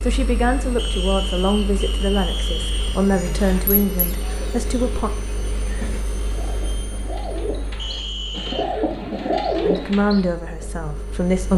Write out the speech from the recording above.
So she began to look towards a long visit to the Lennoxes on their return to England as to a point, and command over herself from this